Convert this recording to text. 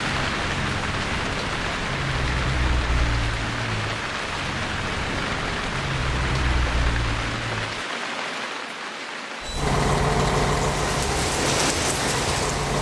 (no speech)